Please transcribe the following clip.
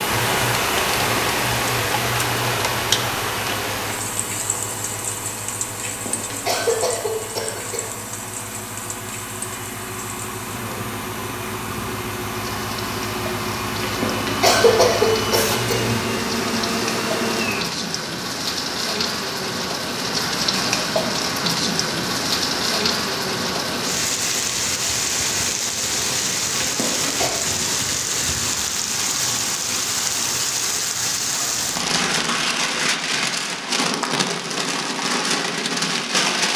(no speech)